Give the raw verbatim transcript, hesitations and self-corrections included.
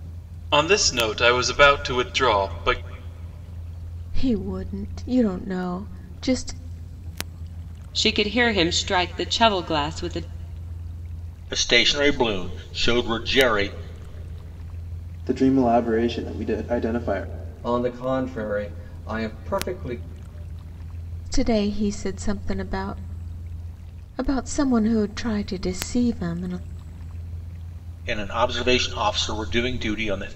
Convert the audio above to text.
On this note I was about to withdraw, but... He wouldn't. You don't know. Just... She could hear him strike the cheval glass with a... A stationary balloon showed where Jerry... The dream elaboration that we did identify. On the contrary, I am perfectly... Today he said something about... About someone who had tried to deceive him and... A... And an observation officer were doing duty on the...